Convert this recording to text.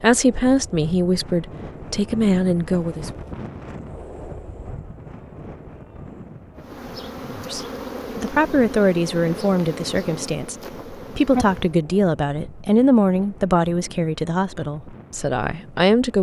As he passed me, he whispered, "Take a man and go with his..." The proper authorities were informed of the circumstance. People talked a good deal about it, and in the morning, the body was carried to the hospital. Said I am to go